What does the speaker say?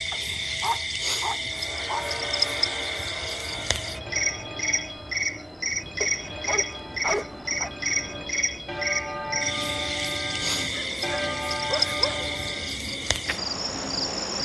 (no speech)